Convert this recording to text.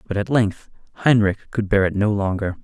But at length Heinrich could bear it no longer.